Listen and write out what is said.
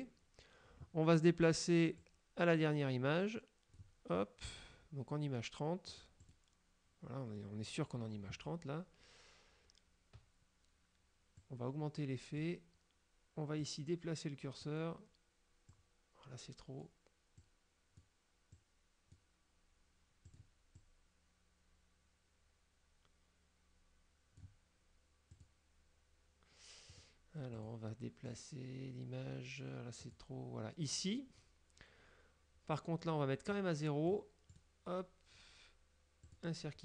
On va se déplacer à la dernière image. Hop, donc en image 30. Voilà, on est sûr qu'on est en image 30 là. On va augmenter l'effet. On va ici déplacer le curseur. Là c'est trop. Alors on va déplacer l'image. Là c'est trop. Voilà, ici. Par contre là on va mettre quand même à 0. Hop. Un cercle